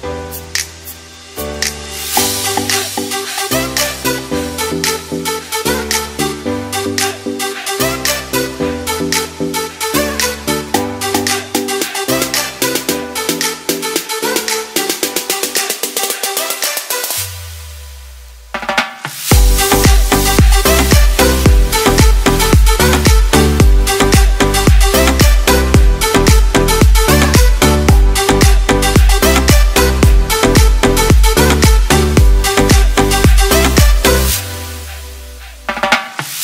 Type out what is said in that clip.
(no speech)